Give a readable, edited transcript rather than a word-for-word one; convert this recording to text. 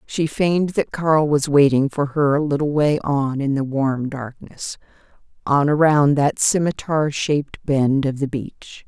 She feigned that Carl was waiting for her a little way on in the warm darkness, on around that scimitar-shaped bend of the beach.